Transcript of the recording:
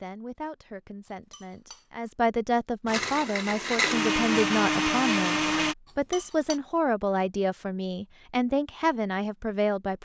then without her consentment, as by the death of my father my fortune depended not upon her. But this was an horrible idea for me, and thank heaven I have prevailed by